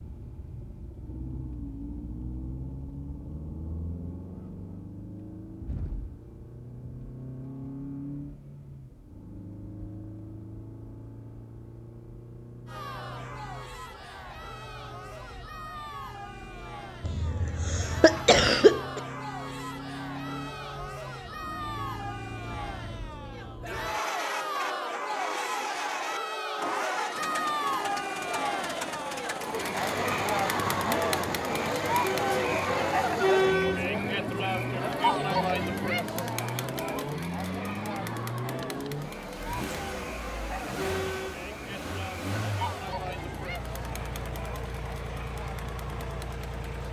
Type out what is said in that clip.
(no speech)